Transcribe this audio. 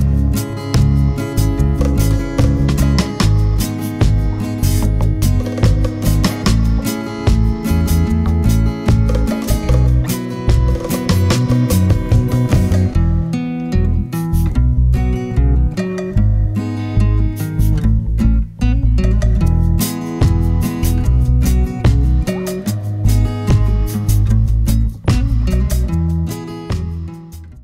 (no speech)